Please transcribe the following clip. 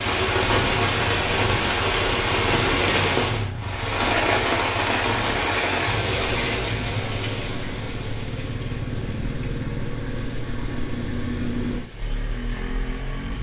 (no speech)